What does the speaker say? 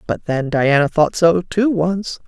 But then Diana thought so too once.